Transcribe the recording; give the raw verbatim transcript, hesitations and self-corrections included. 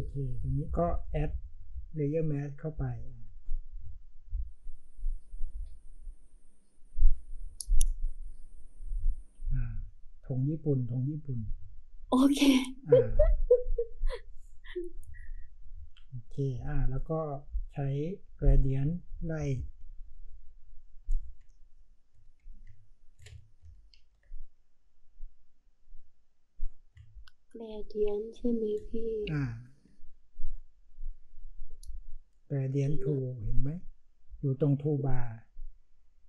โอเคทีนี้ก็ add layer mask เข้าไปธงญี่ปุ่นธงญี่ปุ่นโอเคโอเคอ่าแล้วก็ใช้ gradient ไล่gradient ใช่ไหมพี่อ่า gradient tool เห็นไหมอยู่ตรง toolbar